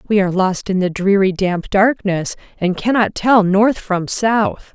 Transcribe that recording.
We are lost in the dreary damp darkness, and cannot tell north from south.